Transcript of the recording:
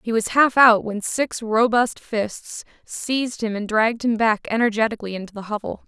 He was half out when 6 robust fists seized him and dragged him back energetically into the hovel.